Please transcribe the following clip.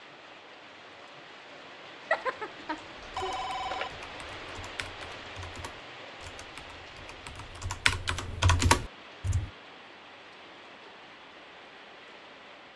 (no speech)